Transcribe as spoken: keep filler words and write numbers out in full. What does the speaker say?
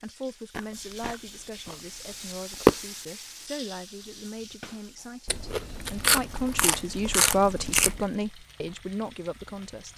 and forthwith commenced a lively discussion of this ethnological feature, so lively that the Major became excited, and quite contrary to his usual suavity, said bluntly, "Age would not give up the contest."